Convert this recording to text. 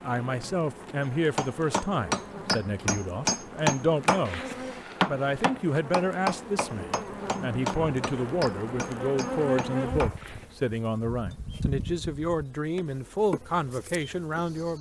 I myself am here for the first time, said Nekayudov, and don't know. But I think you had better ask this man. And he pointed to the warder with the gold cords and the book, sitting on the right. Images of your dream in full convocation round your